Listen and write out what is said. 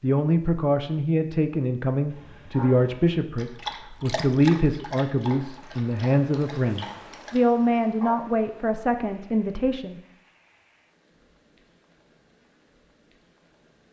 The only precaution he had taken in coming to the archbishopric was to leave his arquebuse in the hands of a friend. The old man did not wait for a second invitation.